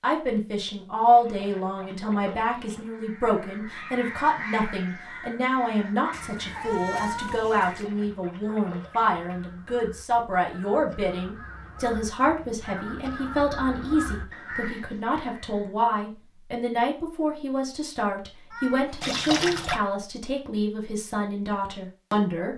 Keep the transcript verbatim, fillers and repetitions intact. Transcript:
I've been fishing all day long until my back is nearly broken and have caught nothing, and now I am not such a fool as to go out and leave a warm fire and a good supper at your bidding." Till his heart was heavy and he felt uneasy, though he could not have told why. And the night before he was to start, he went to the children's palace to take leave of his son and daughter. "Wonder,"